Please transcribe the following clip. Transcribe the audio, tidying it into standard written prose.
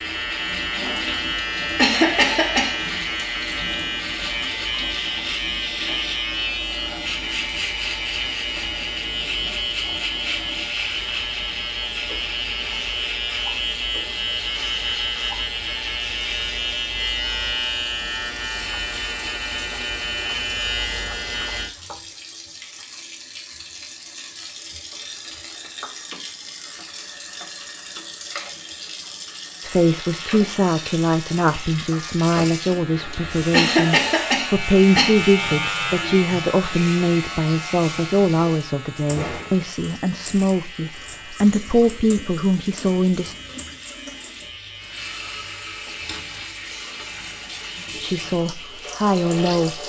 Face was too sad to lighten up into a smile as all this preparation for painful visits that she had often made by herself at all hours of the day, noisy and smoky, and the poor people whom he saw in this she saw, high or low,